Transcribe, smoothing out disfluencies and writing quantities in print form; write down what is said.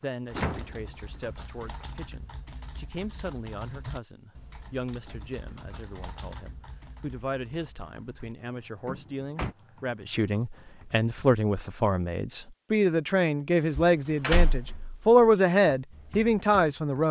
Then, as she retraced her steps towards the kitchen, she came suddenly on her cousin, young Mr. Jim, as everyone called him, who divided his time between amateur horse dealing, rabbit shooting, and flirting with the farm maids. The speed of the train gave his legs the advantage. Fuller was ahead, heaving ties from the road.